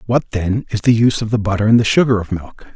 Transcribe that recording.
What then is the use of the butter and the sugar of milk?